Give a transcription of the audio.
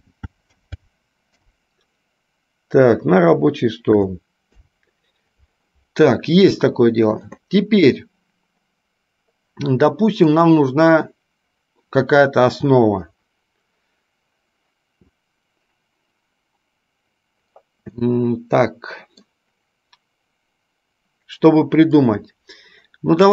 Так, на рабочий стол. Так, есть такое дело. Теперь, допустим, нам нужна какая-то основа. Так, чтобы придумать. Ну, давай.